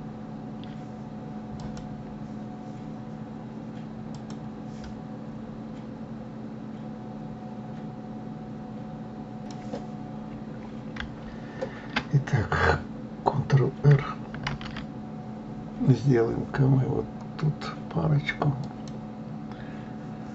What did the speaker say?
Итак, Ctrl-R. Сделаем-ка мы вот тут парочку.